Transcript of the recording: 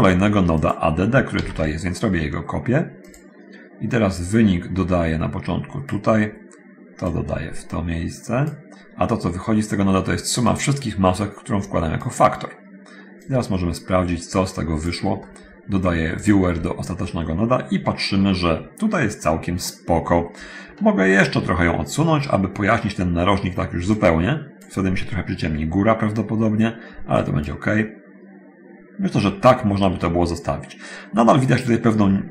kolejnego noda add, który tutaj jest, więc robię jego kopię. I teraz wynik dodaję na początku tutaj, to dodaję w to miejsce, a to co wychodzi z tego noda to jest suma wszystkich masek, którą wkładam jako faktor. Teraz możemy sprawdzić, co z tego wyszło. Dodaję viewer do ostatecznego noda i patrzymy, że tutaj jest całkiem spoko. Mogę jeszcze trochę ją odsunąć, aby pojaśnić ten narożnik tak już zupełnie. Wtedy mi się trochę przyciemni góra prawdopodobnie, ale to będzie ok. Myślę, że tak można by to było zostawić. Nadal widać tutaj pewną